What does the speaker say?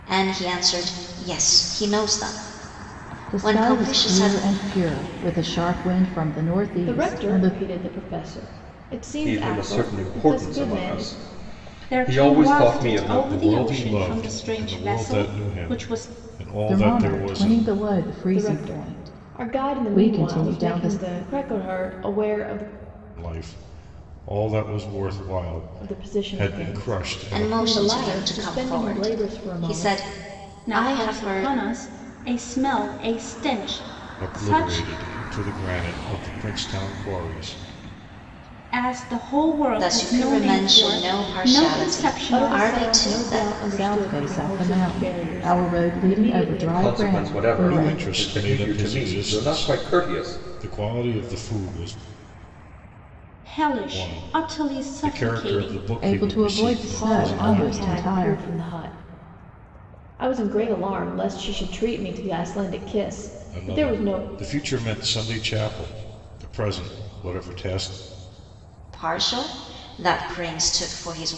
And he answered, "Yes, he knows them." The sky was clear and pure, with a sharp wind from the northeast. The rector, repeated the professor. It seems he had a certain importance among us. He always taught me about the world he loved, and the world that knew him, and all that there was. Pointing below the freezing point. Our guide in the meanwhile was making the Kreklerherd aware of life. All that was worthwhile had been crushed. And motioned to him to come forward. He said, "Now I have heard upon us a smell, a stench, obliterated into the granite of the Princetown quarries. As the whole world has no name for, no conception of are they too that south face off the mountain, our road leading over dry ground. Whatever no interest in you to me, you're not quite courteous. The quality of the food was hellish, utterly suffocating, able to avoid the snow almost entirely from the hut. I was in great alarm lest she should treat me to the Icelandic kiss, but there was no... The future meant Sunday chapel, the present, whatever task. Partial, that Prince took for his